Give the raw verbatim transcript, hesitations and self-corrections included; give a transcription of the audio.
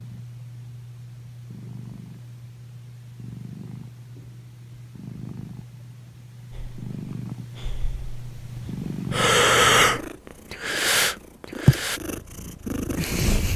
(no speech)